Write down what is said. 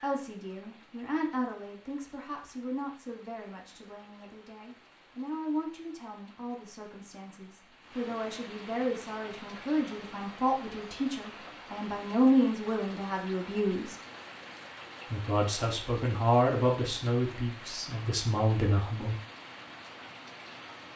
Elsie, dear, your Aunt Adelaide thinks perhaps you were not so very much to blame the other day, and now I want you to tell me all the circumstances, for though I should be very sorry to encourage you to find fault with your teacher, I am by no means willing to have you abused." "The gods have spoken hard above the snowy peaks of this mountain, Ahmo."